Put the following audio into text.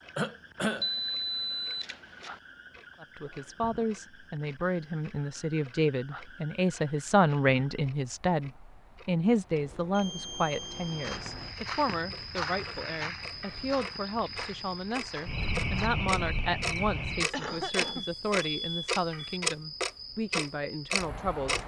with his fathers, and they buried him in the city of David, and Asa his son reigned in his stead. In his days the land was quiet 10 years. The former, the rightful heir, appealed for help to Shalmaneser, and that monarch at once hastened to assert his authority in the southern kingdom. Weakened by internal troubles,